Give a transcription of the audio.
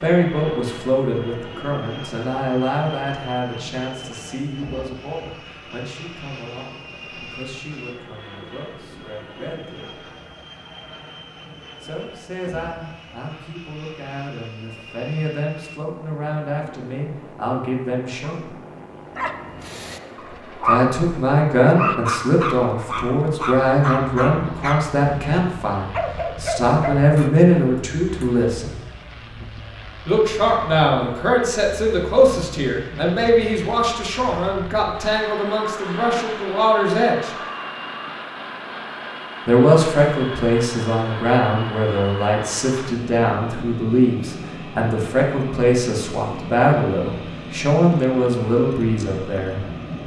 ferry boat was floated with the current, and I allowed I'd have a chance to see who was aboard when she come along, because she would come in the books, red did. So, says I'll keep a lookout, and if any of them's floating around after me, I'll give them show. I took my gun and slipped off towards where I had run across that campfire, stopping every minute or two to listen. Look sharp now, the current sets in the closest here, and maybe he's washed ashore and got tangled amongst the brush at the water's edge. There was freckled places on the ground where the light sifted down through the leaves, and the freckled places swapped about a little, showing there was a little breeze up there.